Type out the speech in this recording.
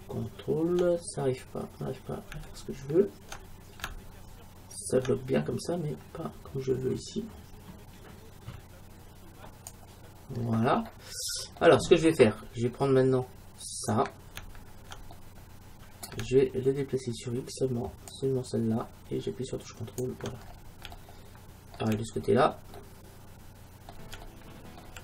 Contrôle, ça arrive pas à faire ce que je veux. Ça bloque bien comme ça, mais pas comme je veux ici. Voilà. Alors, ce que je vais faire, je vais prendre maintenant ça. Je vais le déplacer sur X seulement celle-là. Et j'appuie sur touche contrôle. Voilà. Pareil de ce côté-là.